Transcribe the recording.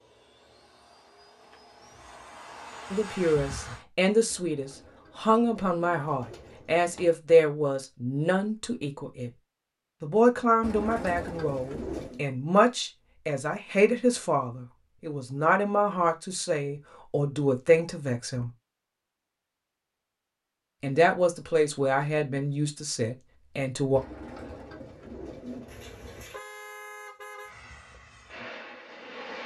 The purest and the sweetest hung upon my heart as if there was none to equal it. The boy climbed on my back and rode, and much as I hated his father, it was not in my heart to say or do a thing to vex him. And that was the place where I had been used to sit and to walk.